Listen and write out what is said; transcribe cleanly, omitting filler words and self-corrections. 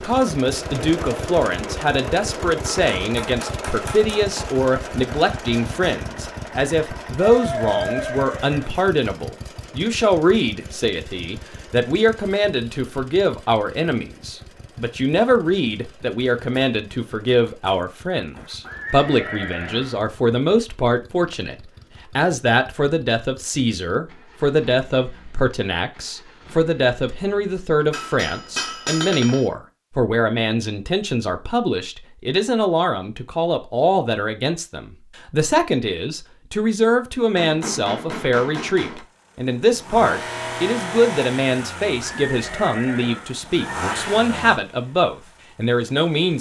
Cosmus, Duke of Florence, had a desperate saying against perfidious or neglecting friends, as if those wrongs were unpardonable. "You shall read," saith he, "that we are commanded to forgive our enemies, but you never read that we are commanded to forgive our friends." Public revenges are for the most part fortunate, as that for the death of Caesar, for the death of Pertinax, for the death of Henry III of France, and many more. For where a man's intentions are published, it is an alarum to call up all that are against them. The second is, to reserve to a man's self a fair retreat, and in this part, it is good that a man's face give his tongue leave to speak. It's one habit of both, and there is no means